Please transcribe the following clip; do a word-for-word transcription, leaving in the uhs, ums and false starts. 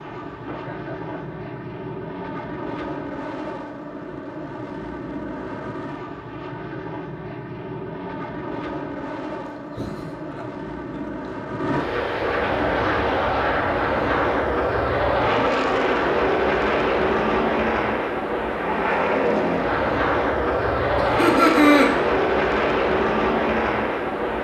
(no speech)